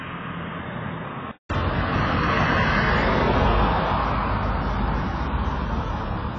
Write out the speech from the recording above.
(no speech)